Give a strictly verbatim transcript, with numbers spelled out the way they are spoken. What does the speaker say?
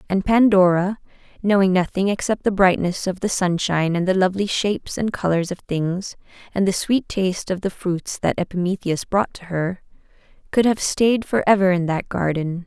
And Pandora, knowing nothing except the brightness of the sunshine and the lovely shapes and colors of things, and the sweet taste of the fruits that Epimetheus brought to her, could have stayed forever in that garden,